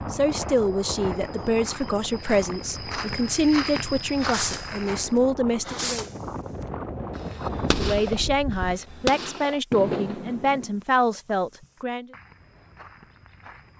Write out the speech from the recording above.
So still was she that the birds forgot her presence and continued their twittering gossip on their small domestic radio. The way the Shanghais, black Spanish Dorking and Bantam fowls felt, grand.